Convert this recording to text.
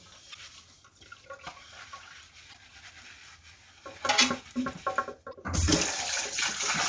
(no speech)